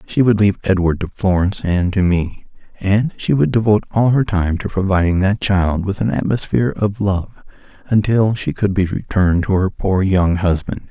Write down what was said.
She would leave Edward to Florence and to me, and she would devote all her time to providing that child with an atmosphere of love until she could be returned to her poor young husband.